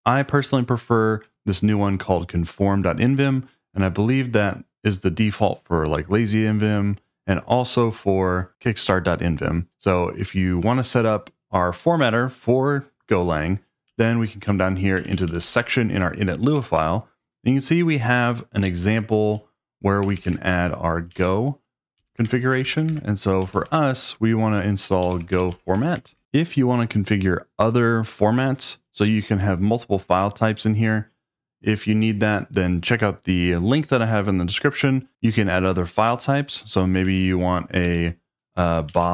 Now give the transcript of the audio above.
I personally prefer this new one called conform.nvim, and I believe that is the default for like lazy.nvim and also for kickstart.nvim. So if you want to set up our formatter for Golang, then we can come down here into this section in our init.lua file. And you can see we have an example where we can add our Go configuration. And so for us, we want to install Go format. If you want to configure other formats, so you can have multiple file types in here, if you need that, then check out the link that I have in the description. You can add other file types. So maybe you want a